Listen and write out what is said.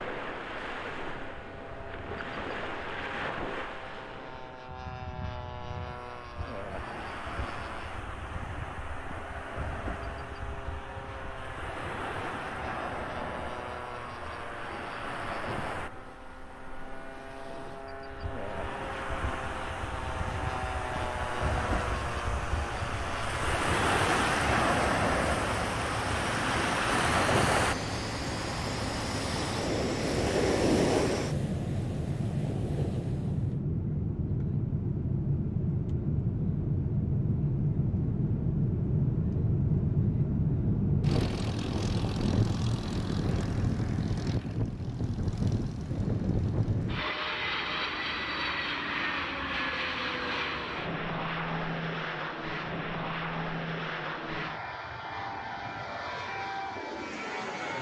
(no speech)